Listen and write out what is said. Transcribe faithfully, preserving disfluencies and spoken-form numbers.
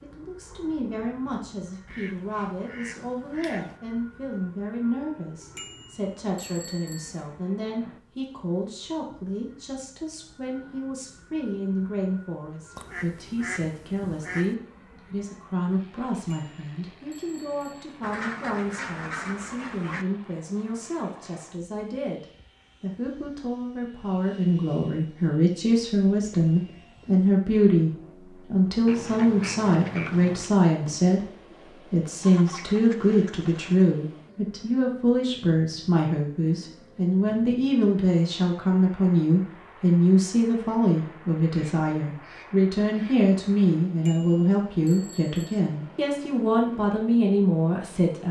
It looks to me very much as if Peter Rabbit is over there and feeling very nervous, said Tetra to himself, and then he called sharply just as when he was free in the grain forest. But he said carelessly, "It is a crown of brass, my friend. You can go up to Farmer Brown's house and see him in prison yourself, just as I did." The Hoopoe told of her power and glory, her riches, her wisdom, and her beauty, until someone sighed a great sigh and said, "It seems too good to be true. But you are foolish birds, my Hoopoes, and when the evil day shall come upon you, and you see the folly of a desire, return here to me, and I will help you yet again." "Guess you won't bother me any more," said